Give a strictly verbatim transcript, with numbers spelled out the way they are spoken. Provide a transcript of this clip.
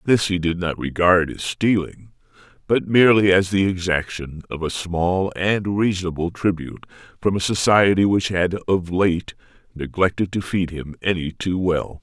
This he did not regard as stealing, but merely as the exaction of a small and reasonable tribute from a society which had of late neglected to feed him any too well.